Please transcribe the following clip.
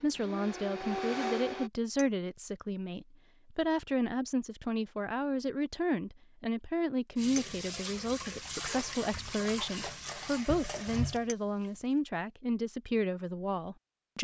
Mr. Lonsdale concluded that it had deserted its sickly mate, but after an absence of 24 hours it returned and apparently communicated the result of its successful exploration, for both then started along the same track and disappeared over the wall.